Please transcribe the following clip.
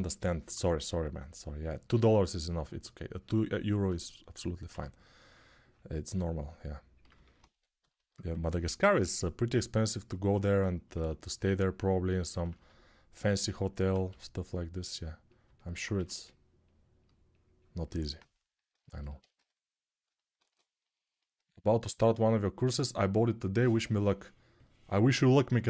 understand. Sorry, man. Sorry. Yeah, $2 is enough. It's okay. €2 is absolutely fine. It's normal. Yeah. Yeah, Madagascar is pretty expensive to go there and to stay there, probably in some fancy hotel, stuff like this. Yeah, I'm sure it's not easy. I know. About to start one of your courses. I bought it today. Wish me luck. I wish you luck, Mika.